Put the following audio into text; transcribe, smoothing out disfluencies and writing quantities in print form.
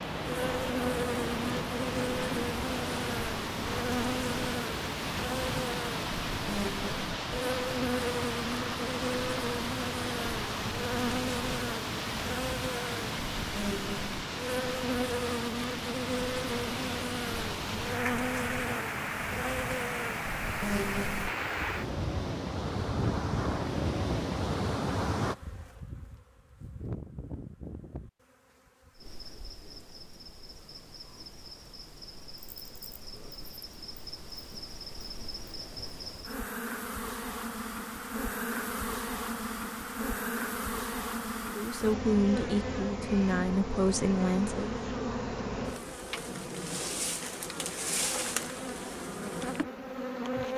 A wound equal to 9 opposing lances.